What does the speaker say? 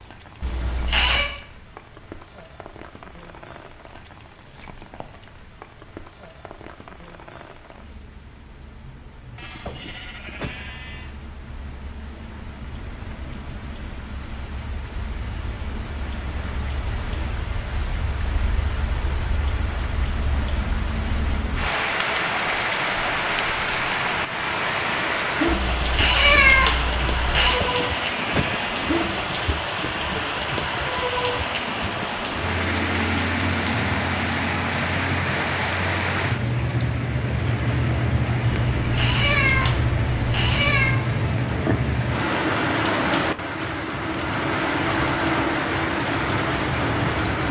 (no speech)